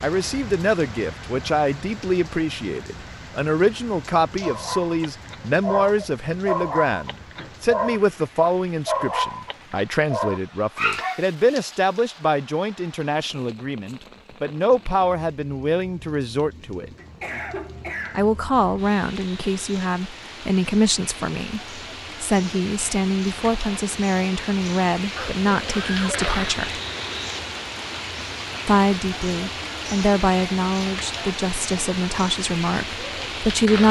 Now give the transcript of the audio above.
I received another gift, which I deeply appreciated. An original copy of Sully's Memoirs of Henry Legrand, sent me with the following inscription. I translate it roughly. It had been established by joint international agreement, but no power had been willing to resort to it. I will call round in case you have any commissions for me, said he, standing before Princess Mary and turning red, but not taking his departure. Sighed deeply, and thereby acknowledged the justice of Natasha's remark, but she did not